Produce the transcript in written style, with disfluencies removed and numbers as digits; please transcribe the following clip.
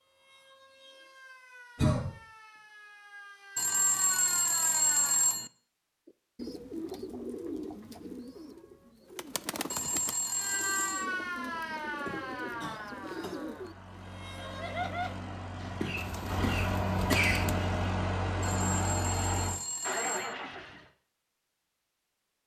(no speech)